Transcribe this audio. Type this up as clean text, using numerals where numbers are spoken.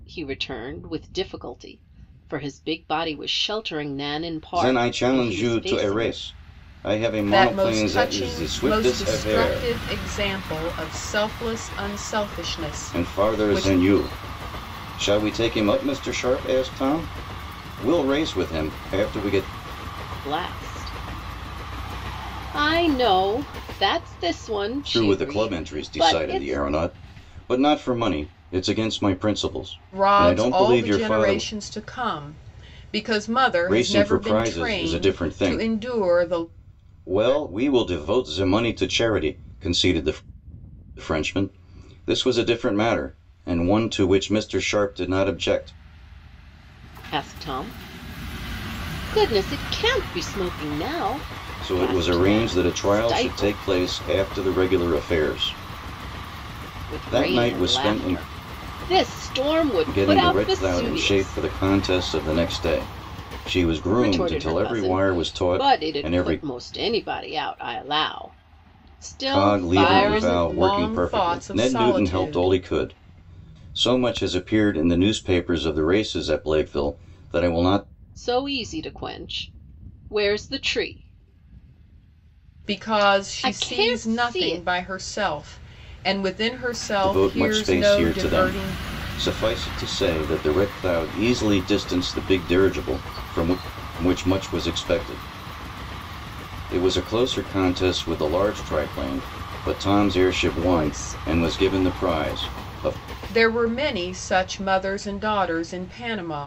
he returned, with difficulty, for his big body was sheltering Nan in part. Then I challenge you to a race. I have a monoplane that is the swiftest of air. Most destructive example of selfless unselfishness. And farther than you. Shall we take him up, Mr. Sharp? Asked Tom. We'll race with him after we get... Blast. I know. That's this one. True with the club entries, decided the aeronaut. But not for money. It's against my principles. Robs all the generations to come, because Mother has never been trained to endure the... Well, we will devote the money to charity, conceded the Frenchman. This was a different matter, and one to which Mr. Sharp did not object. Asked Tom. Goodness, it can't be smoking now. So it was arranged that a trial should take place after the regular affairs. That night was spent in this storm would getting the Red Cloud in shape for the contest of the next day. She was groomed until every wire was taut, but it and every put most anybody out, I allow. Still, cog, lever, and valve working perfectly. Ned Newton helped all he could. So much has appeared in the newspapers of the races at Blakeville that I will not... So easy to quench. Where's the tree? Because she sees nothing by herself, and within herself hears no diverting... Suffice it to say that the Red Cloud easily distanced the big dirigible, from which much was expected. It was a closer contest with the large triplane, but Tom's airship won and was given the prize. There were many such mothers and daughters in Panama.